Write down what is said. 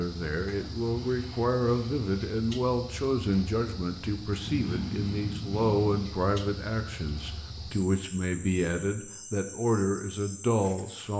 there, it will require a vivid and well-chosen judgment to perceive it in these low and private actions, to which may be added that order is a dull,